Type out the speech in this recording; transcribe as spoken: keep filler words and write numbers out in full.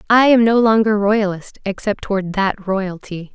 I am no longer royalist except toward that royalty.